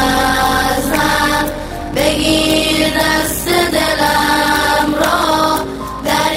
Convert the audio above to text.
(no speech)